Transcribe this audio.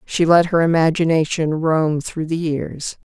She let her imagination roam through the years.